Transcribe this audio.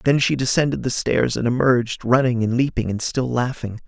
Then she descended the stairs and emerged, running and leaping and still laughing.